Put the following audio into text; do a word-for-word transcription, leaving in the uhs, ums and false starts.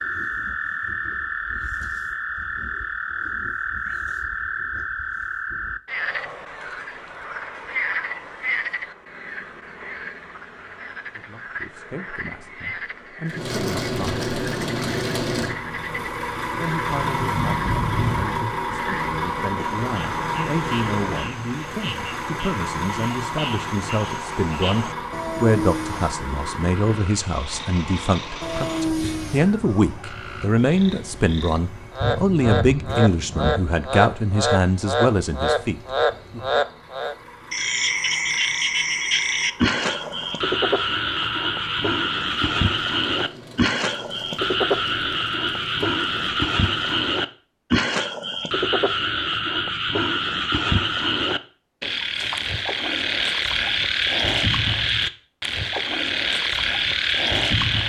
Escape the massacre and became a monk. Then he travelled with Malcolm and defended Guyana. In eighteen oh one he returned to Ferguson's and established himself at Spinbronn, where Doctor Hasselmoss made over his house and defunct practice. At the end of a week, there remained at Spinbronn only a big Englishman who had gout in his hands as well as in his feet.